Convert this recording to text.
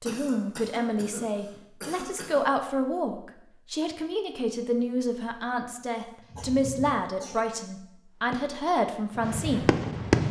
To whom could Emily say, "Let us go out for a walk"? She had communicated the news of her aunt's death to Miss Ladd at Brighton, and had heard from Francine